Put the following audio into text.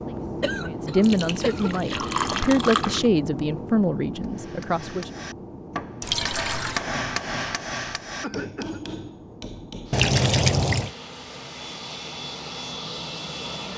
Dim and uncertain light appeared like the shades of the infernal regions across which...